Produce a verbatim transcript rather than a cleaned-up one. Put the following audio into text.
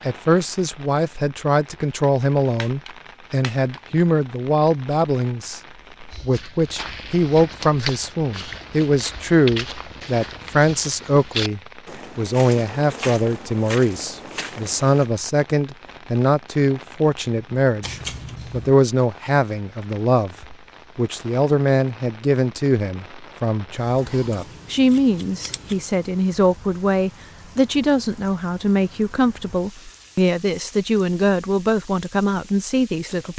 At first his wife had tried to control him alone, and had humored the wild babblings with which he woke from his swoon. It was true that Francis Oakley was only a half-brother to Maurice, the son of a second and not too fortunate marriage, but there was no halving of the love which the elder man had given to him from childhood up. She means, he said in his awkward way, that she doesn't know how to make you comfortable. Hear this, that you and Gerd will both want to come out and see these little